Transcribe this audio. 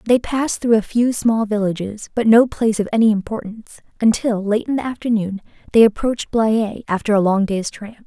They passed through a few small villages, but no place of any importance, until, late in the afternoon, they approached Blaye after a long day's tramp.